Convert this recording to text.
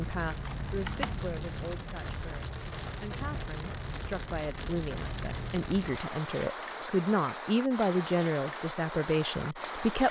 path through a thick wood of old Scotch firs, and Catherine, struck by its gloomy aspect, and eager to enter it, could not, even by the General's disapprobation, be kept